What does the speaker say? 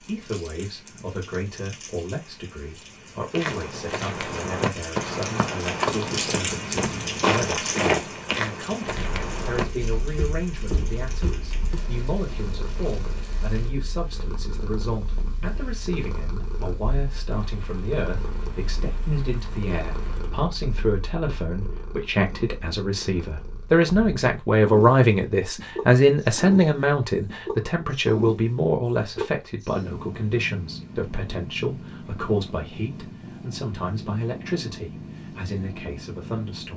Ether waves of a greater or less degree are always set up whenever there are sudden electrical disturbances near their speed. In compound, there has been a rearrangement of the atoms, new molecules are formed, and a new substance is the result. At the receiving end, a wire starting from the Earth extended into the air, passing through a telephone which acted as a receiver. There is no exact way of arriving at this, as in ascending a mountain, the temperature will be more or less affected by local conditions. The potential are caused by heat and sometimes by electricity, as in the case of a thunderstorm.